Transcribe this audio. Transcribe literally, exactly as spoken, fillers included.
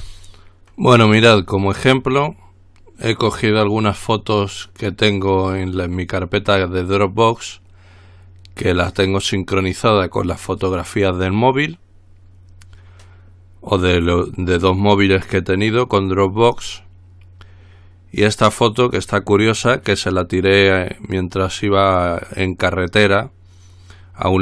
Bueno, mirad, como ejemplo he cogido algunas fotos que tengo en, la, en mi carpeta de Dropbox, que las tengo sincronizadas con las fotografías del móvil o de, lo, de dos móviles que he tenido con Dropbox. Y esta foto, que está curiosa, que se la tiré mientras iba en carretera a un